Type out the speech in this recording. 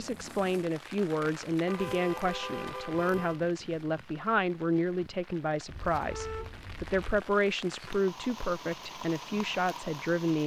explained in a few words and then began questioning to learn how those he had left behind were nearly taken by surprise. But their preparations proved too perfect, and a few shots had driven the